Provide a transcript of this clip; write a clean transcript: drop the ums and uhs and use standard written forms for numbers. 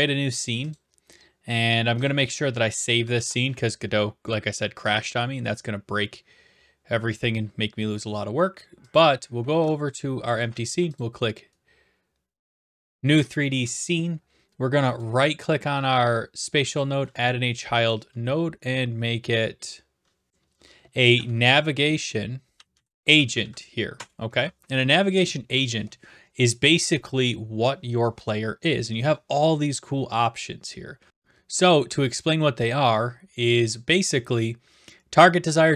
a new scene, and I'm going to make sure that I save this scene because Godot, like I said, crashed on me, and that's going to break everything and make me lose a lot of work. But we'll go over to our empty scene. We'll click New 3D Scene. We're going to right click on our spatial node, add an child node, and make it a navigation agent here. Okay. And a navigation agent is basically what your player is. And you have all these cool options here. So to explain what they are is basically target desired